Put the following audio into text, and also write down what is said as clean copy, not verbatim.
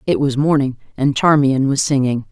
It was morning, and Charmian was singing.